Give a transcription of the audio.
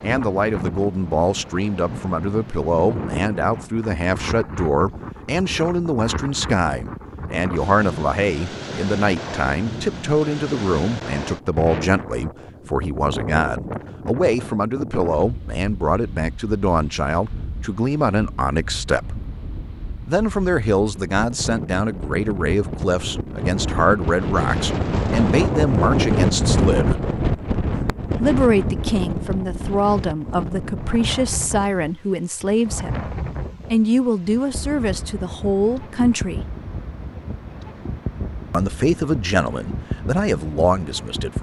and the light of the golden ball streamed up from under the pillow and out through the half-shut door and shone in the western sky. And Johann of Lahaye, in the night time, tiptoed into the room and took the ball gently, for he was a god, away from under the pillow and brought it back to the Dawnchild to gleam on an onyx step. Then from their hills the gods sent down a great array of cliffs against hard red rocks and bade them march against Slid. Liberate the king from the thraldom of the capricious siren who enslaves him, and you will do a service to the whole country. On the faith of a gentleman, that I have long dismissed it for